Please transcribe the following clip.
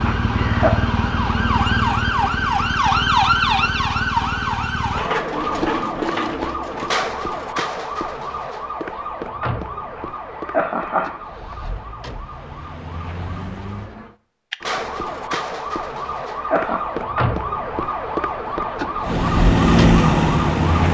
(no speech)